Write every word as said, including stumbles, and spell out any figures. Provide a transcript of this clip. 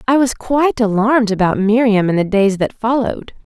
I was quite alarmed about Miriam in the days that followed.